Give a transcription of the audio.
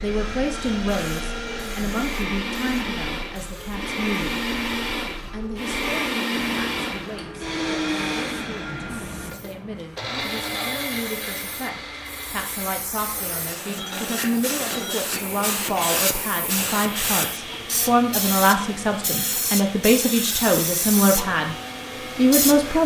They were placed in rows, and a monkey beat time to them as the cats moved. And the historian of the cats relates that the tones which they emitted produced a very ludicrous effect. Cats alight softly on their feet because in the middle of the foot is a large ball or pad in 5 parts, formed of an elastic substance, and at the base of each toe is a similar pad. You would most probably